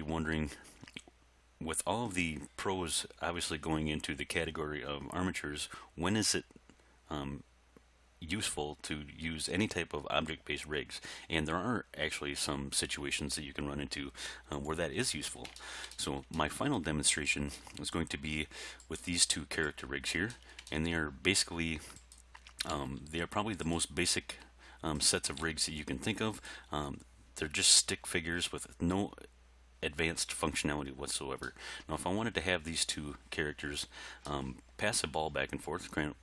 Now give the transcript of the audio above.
wondering, with all of the pros obviously going into the category of armatures, when is it useful to use any type of object-based rigs? And there are actually some situations that you can run into where that is useful. So my final demonstration is going to be with these two character rigs here, and they are basically they are probably the most basic sets of rigs that you can think of. They're just stick figures with no advanced functionality whatsoever. Now if I wanted to have these two characters pass a ball back and forth,